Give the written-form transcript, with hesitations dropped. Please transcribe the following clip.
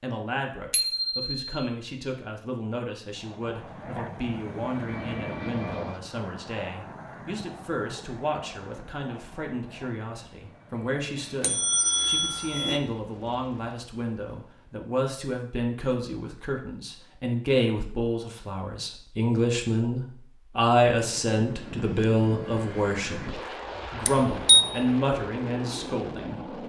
Emma Ladbrokes, of whose coming she took as little notice as she would of a bee wandering in at a window on a summer's day, used at first to watch her with a kind of frightened curiosity. From where she stood, she could see an angle of the long latticed window that was to have been cozy with curtains and gay with bowls of flowers. Englishmen, I assent to the bill of worship, grumbling and muttering and scolding.